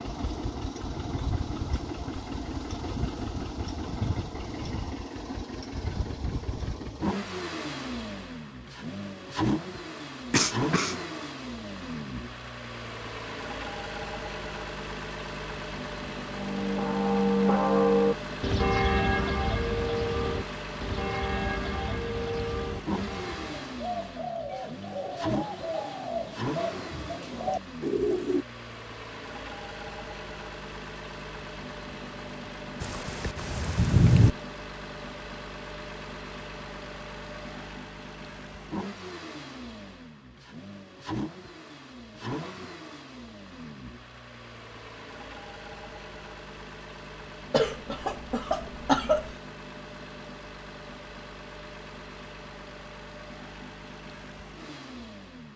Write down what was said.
(no speech)